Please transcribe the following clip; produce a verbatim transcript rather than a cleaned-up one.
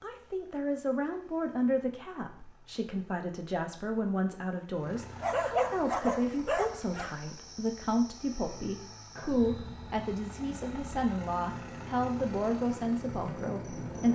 "I think there is a round board under the cap," she confided to Jasper when once out of doors. "How else could they be pulled so tight?" The Count di Poppi, who, at the decease of his son-in-law, held the Borgo San Sepolcro, and